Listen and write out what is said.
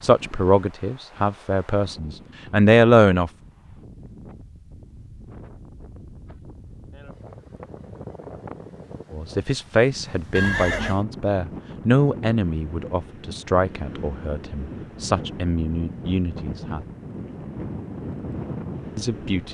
Such prerogatives have fair persons, and they alone are if his face had been by chance bare, no enemy would offer to strike at or hurt him. Such immunities hath of beauty.